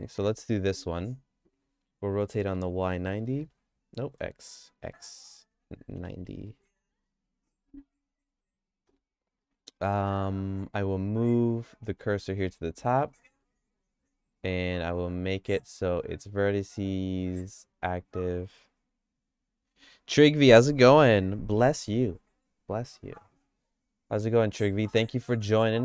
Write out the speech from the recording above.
So let's do this one. We'll rotate on the Y90. Nope, X 90. I will move the cursor here to the top, and I will make it so it's vertices active. Trigv, how's it going? Bless you. Bless you. How's it going, Trigv? Thank you for joining.